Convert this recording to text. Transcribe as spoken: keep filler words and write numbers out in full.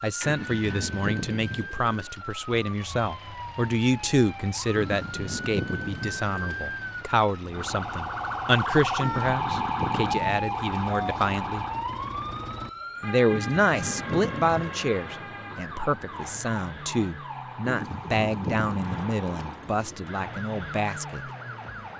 I sent for you this morning to make you promise to persuade him yourself. Or do you too consider that to escape would be dishonorable, cowardly, or something? Unchristian, perhaps? Katya added, even more defiantly. There was nice split-bottom chairs, and perfectly sound, too, not bagged down in the middle and busted like an old basket.